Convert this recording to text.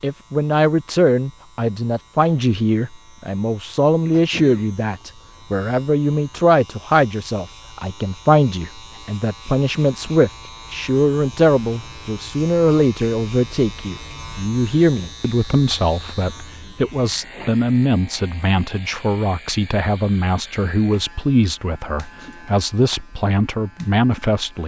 If when I return I do not find you here, I most solemnly assure you that, wherever you may try to hide yourself, I can find you, and that punishment swift, sure and terrible will sooner or later overtake you. Do you hear me?" With himself that it was an immense advantage for Roxy to have a master who was pleased with her, as this planter manifestly